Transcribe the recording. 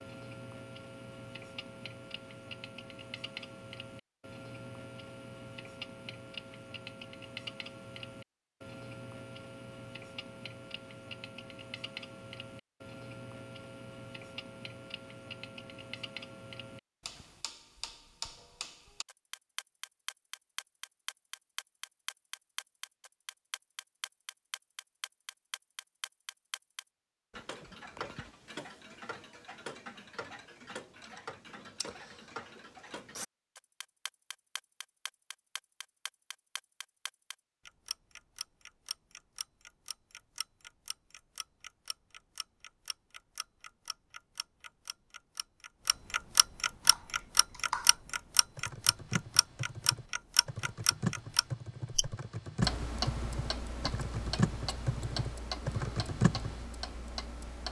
(no speech)